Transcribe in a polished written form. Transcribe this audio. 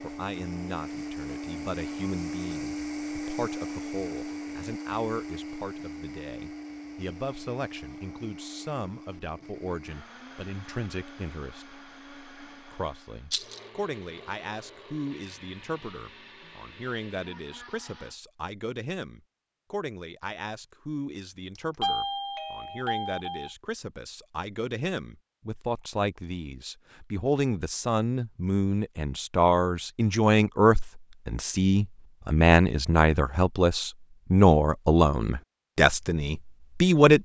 For I am not eternity, but a human being, a part of the whole, as an hour is part of the day. The above selection includes some of doubtful origin, but intrinsic interest. Crossley. Accordingly, I ask who is the interpreter. On hearing that it is Chrysippus, I go to him. Accordingly, I ask who is the interpreter. On hearing that it is Chrysippus, I go to him. With thoughts like these, beholding the sun, moon, and stars, enjoying earth and sea, a man is neither helpless nor alone. Destiny, be what it